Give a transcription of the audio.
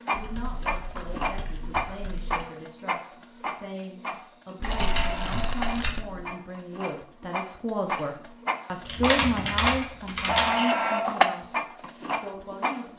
He would not walk till his guesses would plainly show their distrust, saying, "A blaze does not grind corn and bring wood; that is squaw's work. As sure as my eyes and my hands can cut off," quoth Walid.